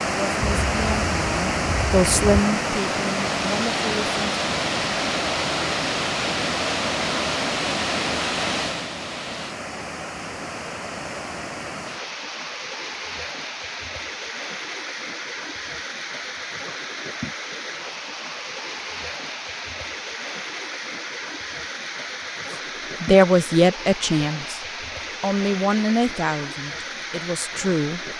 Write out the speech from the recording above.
Those slim people, wonderful things. There was yet a chance. Only 1 in 1,000. It was true.